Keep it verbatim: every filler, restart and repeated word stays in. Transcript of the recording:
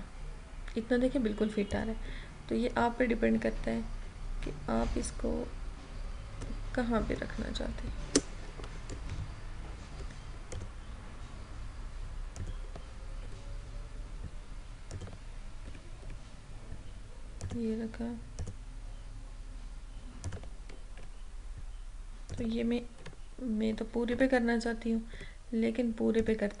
इतना देखिए बिल्कुल फिट आ रहा है। तो ये आप पे डिपेंड करता है कि आप इसको कहाँ पे रखना चाहते हैं। ये रखा, तो ये मैं मैं तो पूरे पे करना चाहती हूँ, लेकिन पूरे पे करते